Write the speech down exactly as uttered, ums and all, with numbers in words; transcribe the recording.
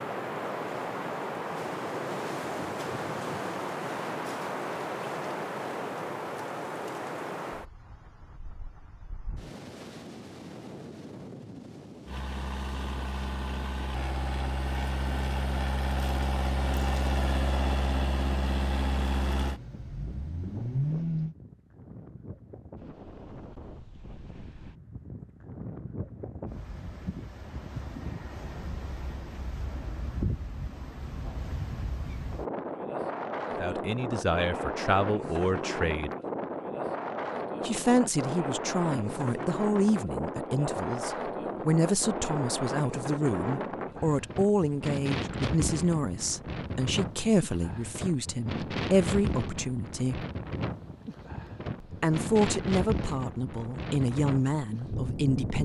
Without any desire for travel or trade. She fancied he was trying for it the whole evening at intervals, whenever Sir Thomas was out of the room or at all engaged with Missus Norris, and she carefully refused him every opportunity, and thought it never pardonable in a young man of independence.